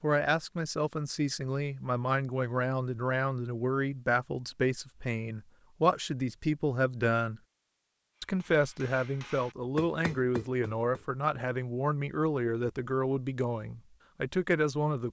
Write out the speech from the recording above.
For I ask myself unceasingly, my mind going round and round in a worried, baffled space of pain, what should these people have done? I confess to having felt a little angry with Leonora for not having warned me earlier that the girl would be going. I took it as one of the